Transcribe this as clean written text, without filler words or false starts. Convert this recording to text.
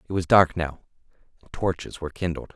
It was dark now, and torches were kindled.